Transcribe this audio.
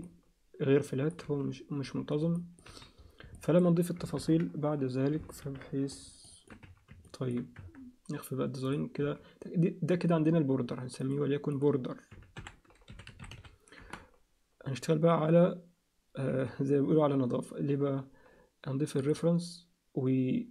غير فلات، هو مش منتظم. فلما نضيف التفاصيل بعد ذلك فبحيث طيب نخفي بقى الديزاين كده. ده كده عندنا البوردر، هنسميه وليكن بوردر. هنشتغل بقى على زي ما بيقولوا على نظافة. ليه بقى؟ هنضيف الريفرنس